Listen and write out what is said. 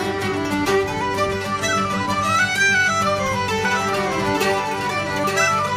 (no speech)